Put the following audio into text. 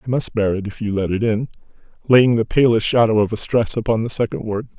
I must bear it if you let it in, laying the palest shadow of a stress upon the second word.